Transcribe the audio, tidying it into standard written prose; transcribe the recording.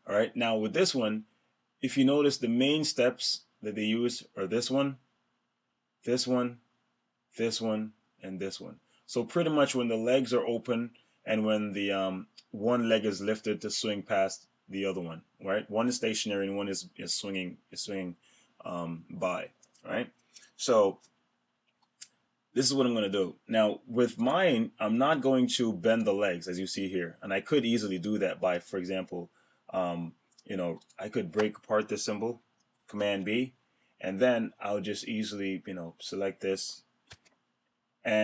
All right, now with this one, if you notice, the main steps that they use are this one, this one, this one, and this one. So pretty much when the legs are open and when the one leg is lifted to swing past the other one, right? One is stationary and one is swinging by, right? So this is what I'm going to do. Now with mine, I'm not going to bend the legs as you see here, and I could easily do that by, for example, you know, I could break apart this symbol, Command B, and then I'll just easily, you know, select this